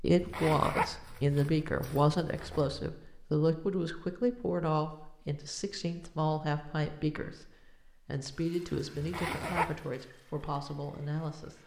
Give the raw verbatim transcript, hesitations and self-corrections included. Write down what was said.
It was in the beaker, wasn't explosive. The liquid was quickly poured off into sixteen small half-pint beakers and speeded to as many different laboratories for possible analysis.